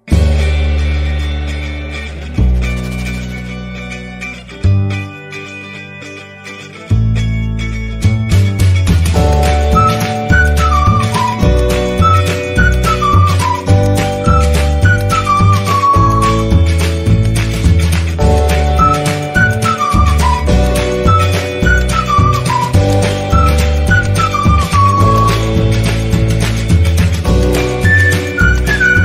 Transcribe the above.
(no speech)